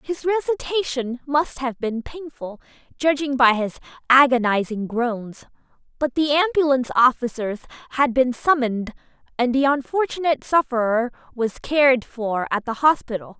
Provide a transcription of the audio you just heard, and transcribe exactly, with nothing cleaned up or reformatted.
His recitation must have been painful, judging by his agonizing groans. But the ambulance officers had been summoned, and the unfortunate sufferer was cared for at the hospital.